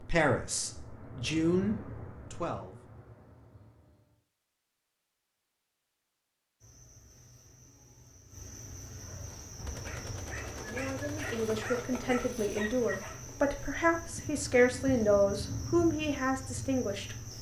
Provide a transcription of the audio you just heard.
Paris, June 12. Northern English would contentedly endure, but perhaps he scarcely knows whom he has distinguished